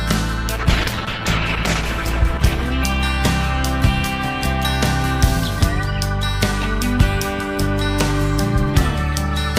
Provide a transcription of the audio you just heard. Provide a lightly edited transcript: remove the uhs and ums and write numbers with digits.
(no speech)